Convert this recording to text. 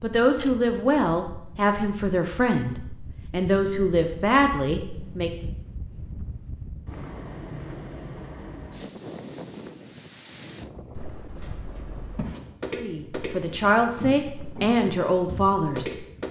But those who live well have him for their friend, and those who live badly make... for the child's sake and your old father's.